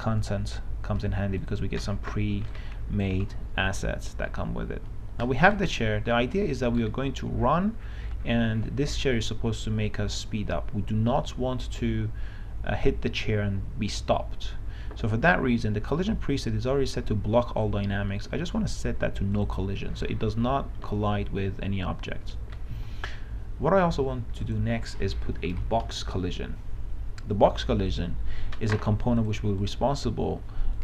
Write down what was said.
content comes in handy because we get some pre-made assets that come with it. Now we have the chair. The idea is that we are going to run, and this chair is supposed to make us speed up. We do not want to hit the chair and be stopped. So for that reason, the collision preset is already set to block all dynamics. I just want to set that to no collision, so it does not collide with any objects. What I also want to do next is put a box collision. The box collision is a component which will be responsible